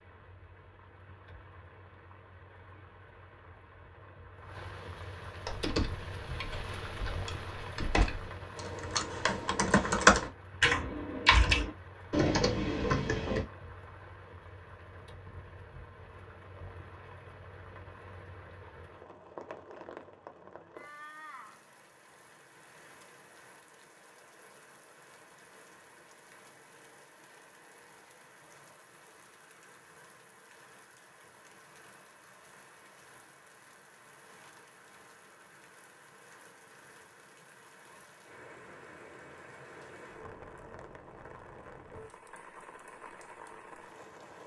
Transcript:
(no speech)